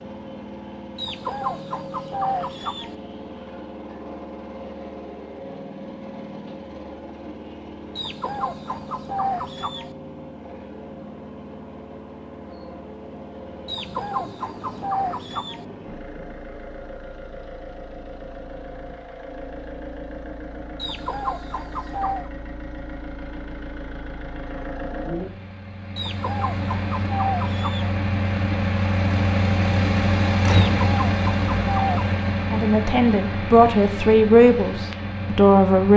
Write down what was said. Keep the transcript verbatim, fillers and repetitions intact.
And an attendant brought her three roubles, the door of a room.